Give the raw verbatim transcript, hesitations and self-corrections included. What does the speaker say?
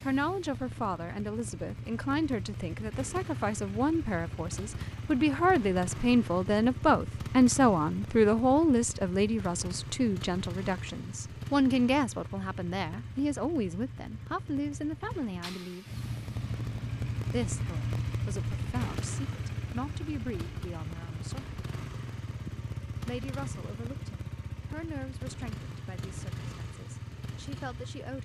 Her knowledge of her father and Elizabeth inclined her to think that the sacrifice of one pair of horses would be hardly less painful than of both, and so on through the whole list of Lady Russell's too gentle reductions. One can guess what will happen there. He is always with them. Half lives in the family, I believe. This, however, was a profound secret, not to be breathed beyond their own circle. Lady Russell overlooked him. Her nerves were strengthened by these circumstances. She felt that she owed